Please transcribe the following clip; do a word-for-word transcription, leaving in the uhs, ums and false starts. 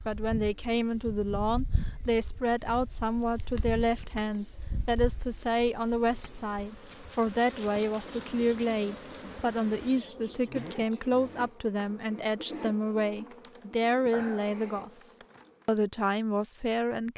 But when they came into the lawn, they spread out somewhat to their left hands, that is to say, on the west side, for that way was the clear glade. But on the east the thicket came close up to them and edged them away. Therein lay the Goths. For the time was fair and